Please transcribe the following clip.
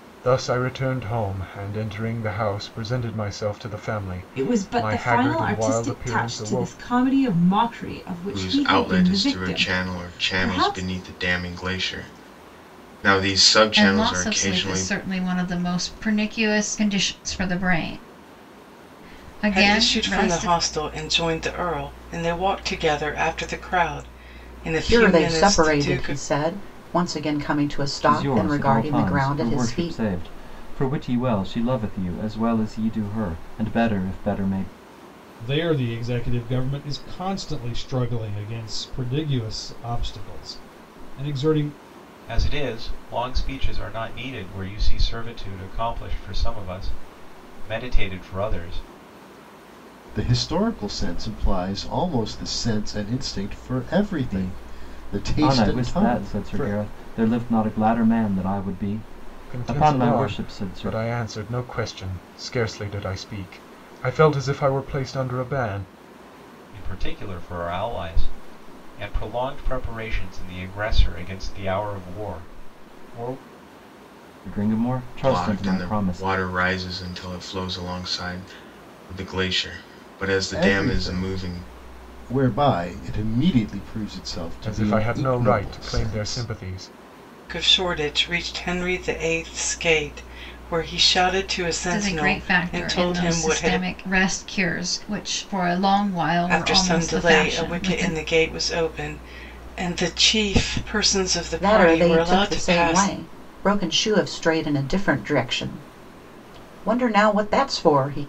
Thus I returned home, and entering the house, presented myself to the family. It was but the final artistic touch to this comedy of mockery of which he had been the victim. Whose outlet is through a channel or channels beneath the damming glacier. Now these sub-channels are occasionally... is certainly one of the most pernicious conditions for the brain. Again, had issued from the hostel and joined the Earl, and they walked together after the crowd. In a few minutes, separated, he said, once again coming to a stop and regarding the ground at his feet. Saved. For wit ye well, she loveth you as well as ye do her, and better if better may be. There the executive government is constantly struggling against prodigious obstacles, and exerting... As it is, long speeches are not needed where you see servitude accomplished for some of us, meditated for others. The historical sense implies almost the sense and instinct for everything. The taste and tongue. That, said Sir Gareth. There lived not a gladder man than I would be. Upon my worship, said Sir. But I answered no question. Scarcely did I speak. I felt as if I were placed under a ban. In particular for our allies, and prolonged preparations in the aggressor against the hour of war. Gringamore, trust unto my promise. Water rises until it flows alongside the glacier, but as the dam is a moving, whereby it immediately proves itself to as be if I had no right to claim their sympathies. Of Shoreditch reached Henry VIII's gate, where he shouted to a sentinel and told him what systemic rest cures, which for a long while after some delay a wicket in the gate was opened, and the chief persons of the party were allowed to pass. Broken Shoe have strayed in a different direction. Wonder now what that's for, he